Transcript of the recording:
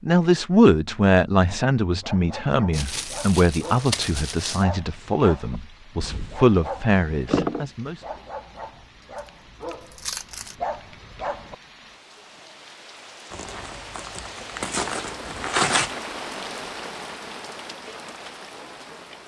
Now this wood where Lysander was to meet Hermia, and where the other two had decided to follow them, was full of fairies, as most...